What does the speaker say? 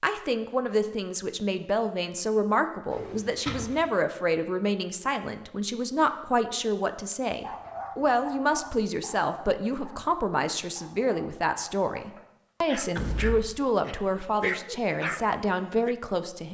I think one of the things which made Belvane so remarkable was that she was never afraid of remaining silent when she was not quite sure what to say. Well, you must please yourself, but you have compromised her severely with that story. Hyacinth drew a stool up to her father's chair and sat down very close to him.